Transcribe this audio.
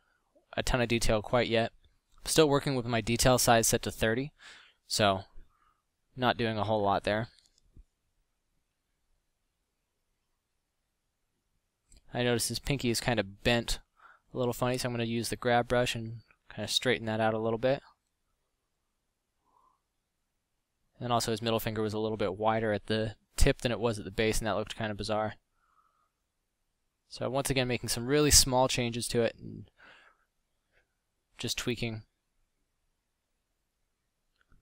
a ton of detail quite yet. Still working with my detail size set to 30, so not doing a whole lot there. I notice his pinky is kind of bent a little funny, so I'm going to use the grab brush and kind of straighten that out a little bit. And also his middle finger was a little bit wider at the tip than it was at the base, and that looked kind of bizarre. So once again making some really small changes to it and just tweaking.